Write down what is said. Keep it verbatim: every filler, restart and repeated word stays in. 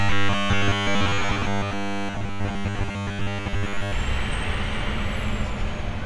(no speech)